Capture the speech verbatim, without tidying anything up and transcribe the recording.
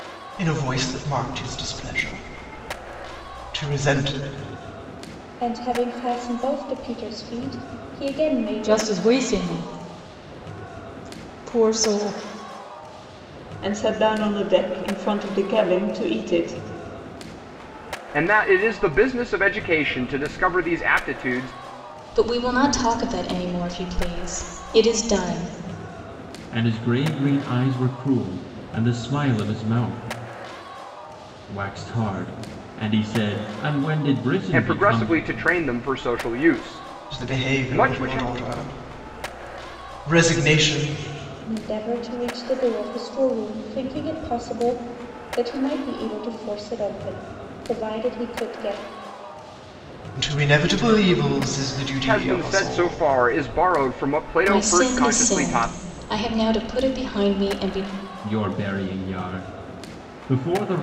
in a voice that marked his displeasure. To resent me. And having fastened both to Peter's feet, he again made just as we seen him. Poor soul. And sat down on the deck in front of the cabin to eat it. And that it is the business of education to discover these aptitudes. But we will not talk of that anymore, if you please. It is done. And his gray-green eyes were cruel, and the smile of his mouth waxed hard. And he said, and when did Britain And progressively become... to train them for social use. The behavior Much of an order. Resignation. Endeavored to reach the door of the storeroom, thinking it possible that he might be able to force it open, provided he could get to inevitable evils is the duty has been said so far is borrowed from what Plato My first consciously taught. I have now to put it behind me and be your burying yard. Before the